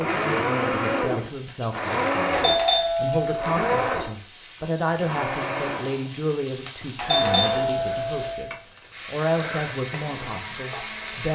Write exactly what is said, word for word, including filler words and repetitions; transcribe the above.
is going to get down to himself and hold a conference with him, but it either happened that Lady Julia was too keen on the duties of a hostess, or else, as was more possible,